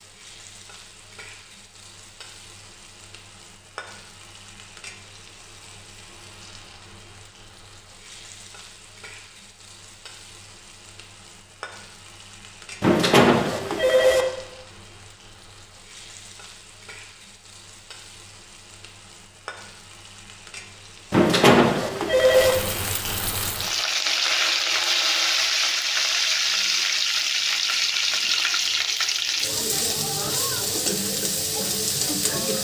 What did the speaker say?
(no speech)